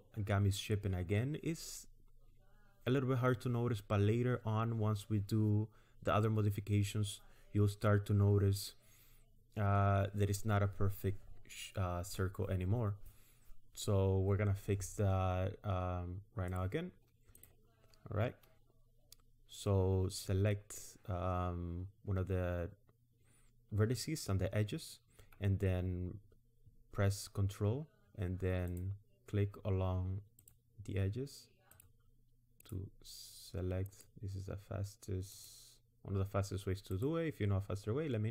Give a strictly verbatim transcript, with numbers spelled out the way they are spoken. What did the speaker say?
Agami's shipping again is a little bit hard to notice, but later on, once we do the other modifications, you'll start to notice uh, that it's not a perfect uh, circle anymore. So we're gonna fix that um, right now again. All right. So select um, one of the vertices on the edges, and then press Control, and then click along the edges to select. This is the fastest, one of the fastest ways to do it. If you know a faster way, let me know.